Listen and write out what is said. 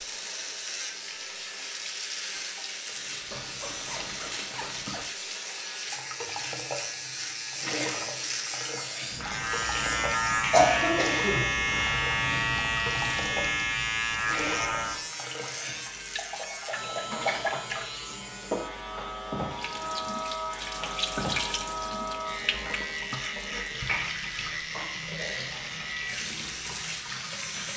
(no speech)